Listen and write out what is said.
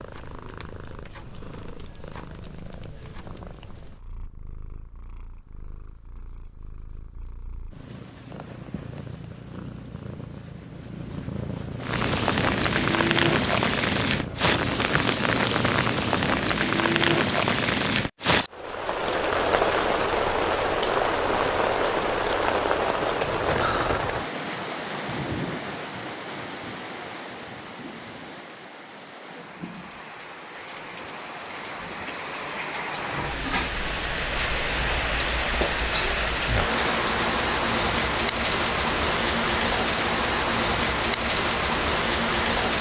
(no speech)